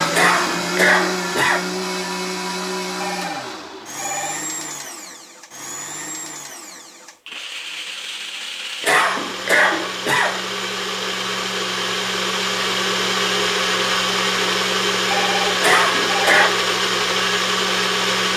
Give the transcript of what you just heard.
(no speech)